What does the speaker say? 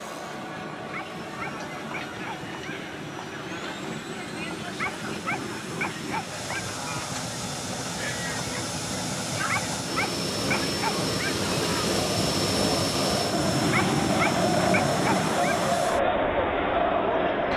(no speech)